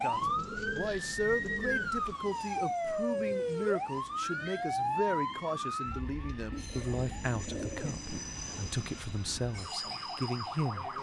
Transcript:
Why, sir, the great difficulty of proving miracles should make us very cautious in believing them. Took life out of the cup and took it for themselves, giving him